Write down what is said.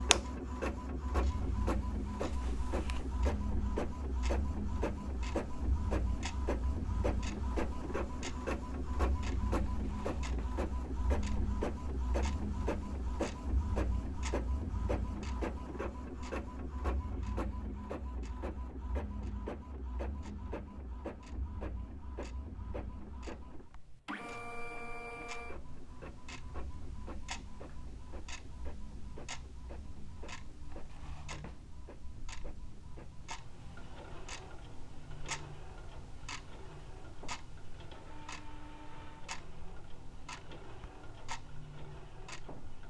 (no speech)